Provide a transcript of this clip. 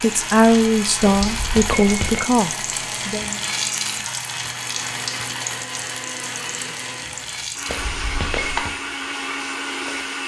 Its arrowy star recalled the car. Then